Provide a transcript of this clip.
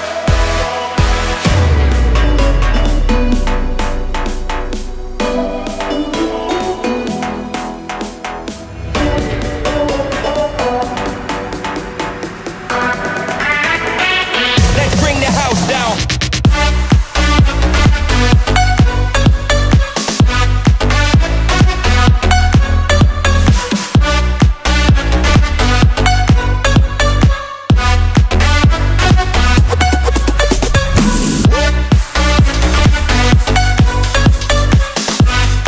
(no speech)